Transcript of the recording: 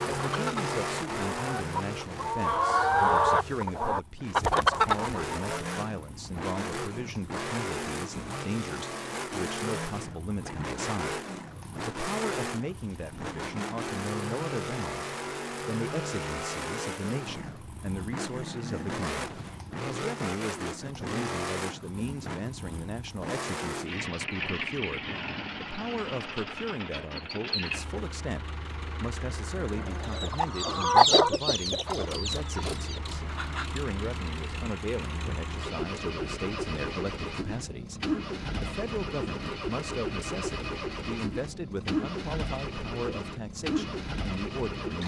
The duties of Superintendent of National Defense and of securing the public peace against foreign or domestic violence involve the provision for casualties and dangers which no possible limits can be assigned. The power of making that provision ought to know no other bound than the exigencies of the nation and the resources of the country. As revenue is the essential engine by which the means of answering the national exigencies must be procured, the power of procuring that article in its full extent must necessarily be comprehended in thus providing for those exigencies. Procuring revenue is unavailing when exercised over the states in their collective capacities. The federal government must of necessity be invested with an unqualified power of taxation in the ordinary